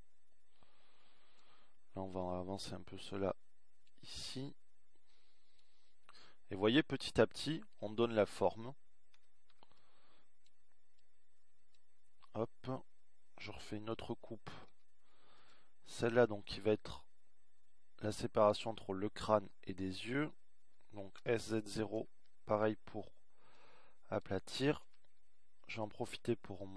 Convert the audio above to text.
Là on va avancer un peu cela ici. Et vous voyez, petit à petit, on donne la forme. Hop, je refais une autre coupe. Celle-là, donc, qui va être la séparation entre le crâne et des yeux. Donc SZ0, pareil pour aplatir. Je vais en profiter pour